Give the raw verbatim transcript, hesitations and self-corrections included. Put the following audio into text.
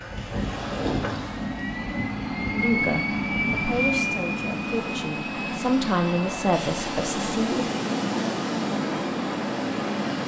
Luga, a Polish soldier of fortune, sometime in the service of Cecilia